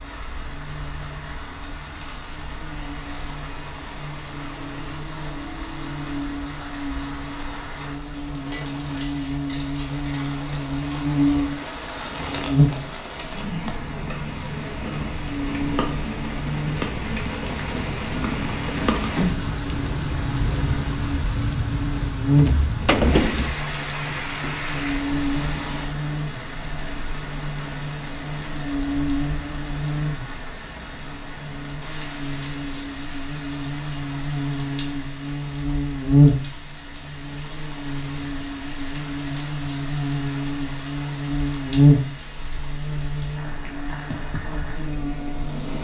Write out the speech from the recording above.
(no speech)